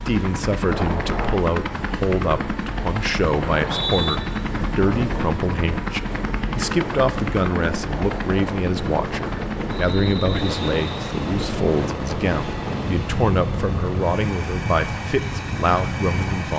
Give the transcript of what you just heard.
Stephen suffered him to pull out and hold up on show by its corner a dirty, crumpled handkerchief. He skipped off the gun rest and looked gravely at his watcher, gathering about his legs the loose folds of his gown he had torn up from her rotting over by the fits of loud groaning and vomiting.